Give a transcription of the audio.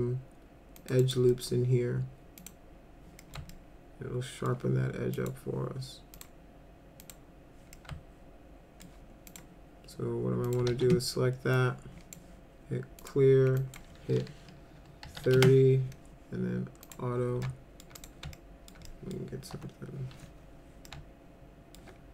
edge loops in here. It'll sharpen that edge up for us. So what I want to do is select that, hit clear, hit 30, and then auto. We can get something.